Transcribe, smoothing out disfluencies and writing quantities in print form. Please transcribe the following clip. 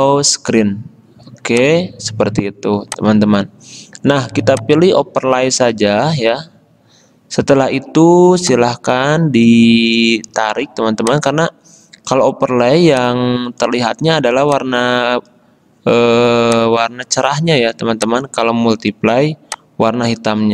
screen. Oke, seperti itu teman-teman. Nah, kita pilih overlay saja ya. Setelah itu silahkan ditarik teman-teman, karena kalau overlay yang terlihatnya adalah warna cerahnya ya teman-teman. Kalau multiply warna hitamnya.